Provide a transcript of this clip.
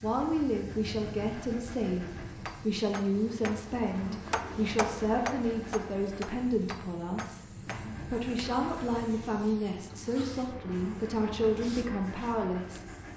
While we live, we shall get and save, we shall use and spend, we shall serve the needs of those dependent upon us, but we shall not lie in the family nest so softly that our children become powerless.